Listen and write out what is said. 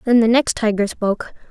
Then the next tiger spoke.